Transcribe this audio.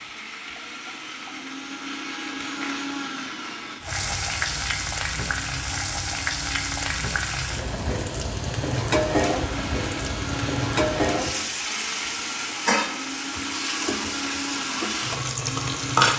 (no speech)